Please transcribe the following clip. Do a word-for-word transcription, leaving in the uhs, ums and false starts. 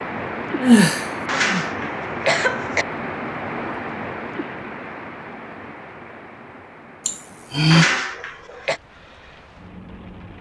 (no speech)